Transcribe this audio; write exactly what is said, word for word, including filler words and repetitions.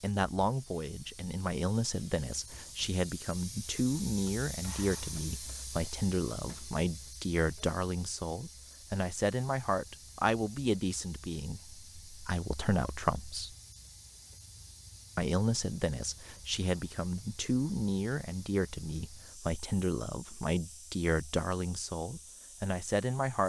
In that long voyage, and in my illness at Venice, she had become too near and dear to me, my tender love, my dear darling soul, and I said in my heart, I will be a decent being. I will turn out trumps. My illness at Venice, she had become too near and dear to me, my tender love, my dear darling soul, and I said in my heart,